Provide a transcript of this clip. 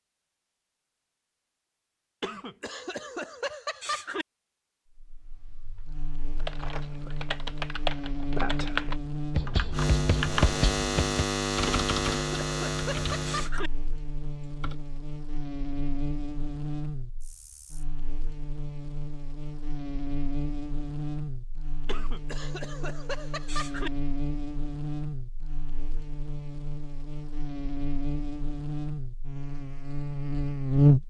(no speech)